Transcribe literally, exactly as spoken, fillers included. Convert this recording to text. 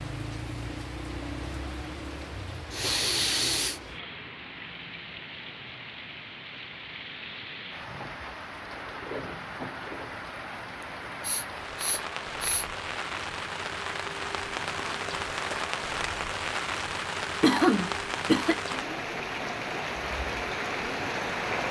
(no speech)